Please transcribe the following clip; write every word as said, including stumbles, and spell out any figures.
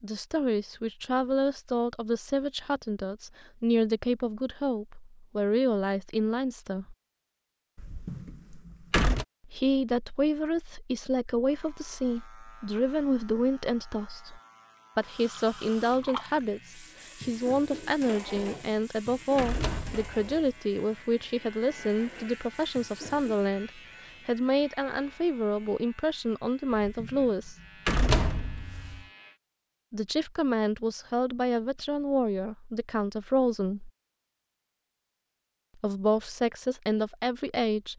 The stories which travelers told of the savage Hottentots near the Cape of Good Hope were realized in Leinster. He that wavereth is like a wave of the sea, driven with the wind and tossed. But his self-indulgent habits, his want of energy, and, above all, the credulity with which he had listened to the professions of Sunderland, had made an unfavourable impression on the mind of Lewis. The chief command was held by a veteran warrior, the Count of Rosen. Of both sexes and of every age,